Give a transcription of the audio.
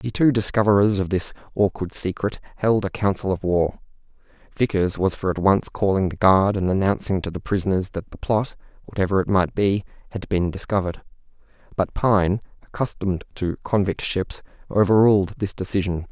The two discoverers of this awkward secret held a council of war. Vickers was for at once calling the guard and announcing to the prisoners that the plot, whatever it might be, had been discovered. But Pine, accustomed to convict ships, overruled this decision